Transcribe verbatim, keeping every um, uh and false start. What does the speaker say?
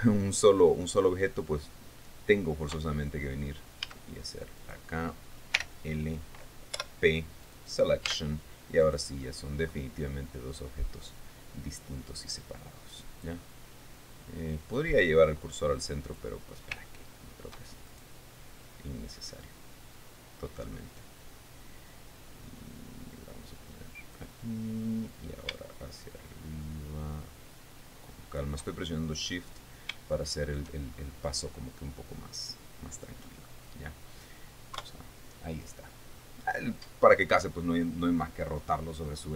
un solo, un solo objeto, pues tengo forzosamente que venir y hacer acá L, P, Selection, y ahora sí ya son definitivamente dos objetos distintos y separados, ¿ya? Eh, podría llevar el cursor al centro, pero pues para qué, creo que es innecesario, totalmente. Y vamos a poner aquí, y ahora hacia arriba, con calma. Estoy presionando Shift para hacer el, el, el paso como que un poco más, más tranquilo, ¿ya? O sea, ahí está. El, para que case, pues no hay, no hay más que rotarlo sobre su